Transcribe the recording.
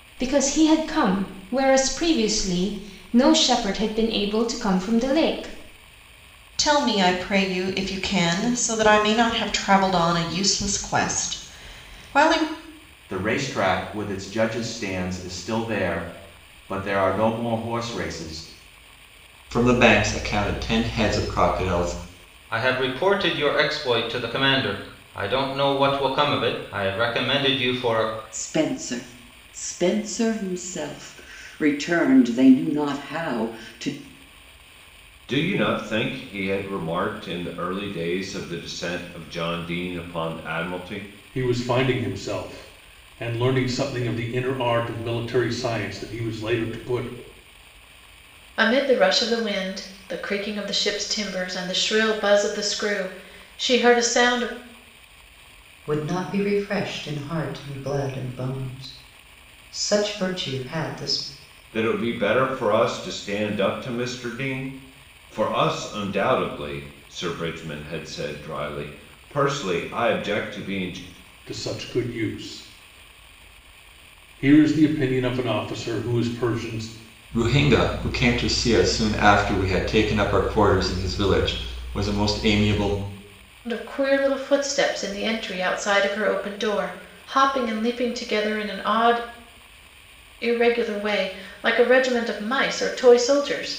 because he had come, whereas previously no shepherd had been able to come from the lake. Tell me, I pray you, if you can, so that I may not have traveled on a useless quest. The racetrack with its judges' stands is still there, but there are no more horse races. From the banks I counted 10 heads of crocodiles. I have reported your exploit to the commander. I don't know what will come of it. I have recommended you for Spencer himself returned, they knew not how, to... Do you not think he had remarked in the early days of the descent of John Dean upon the Admiralty? He was finding himself, and learning something of the inner art of military science that he was later to put. Amid the rush of the wind, the creaking of the ship's timbers, and the shrill buzz of the screw, she heard a sound of... Would not be refreshed in heart and blood and bones. Such virtue had this... That it would be better for us to stand up to Mr. Dean? For us, undoubtedly, Sir Bridgman had said dryly. Personally, I object to being... to such good use. Here is the opinion of an officer who is Persian's... Ruhinga, who came to see us soon after we had taken up our quarters in his village, was a most amiable... of queer little footsteps in the entry outside of her open door, hopping and leaping together in an odd, irregular way, like a regiment of mice or toy soldiers.